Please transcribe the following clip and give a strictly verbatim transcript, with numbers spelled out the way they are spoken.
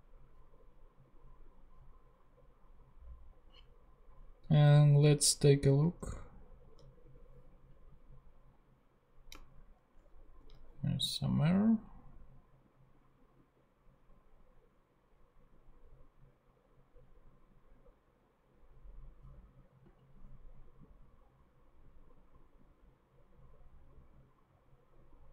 And let's take a look. There's some error.